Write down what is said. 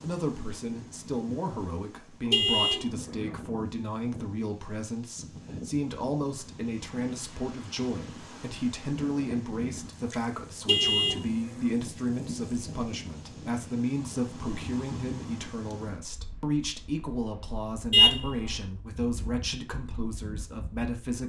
Another person, still more heroic, being brought to the stake for denying the real presence, seemed almost in a transport of joy, and he tenderly embraced the fagots which were to be the instruments of his punishment, as the means of procuring him eternal rest. Reached equal applause and admiration with those wretched composers of metaphysics